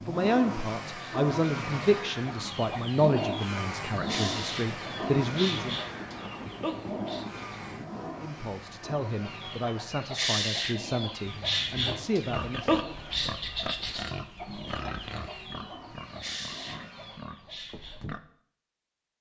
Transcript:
For my own part, I was under the conviction, despite my knowledge of the man's character and history, that his reason impulse to tell him that I was satisfied as to his sanity, and would see about the necessary.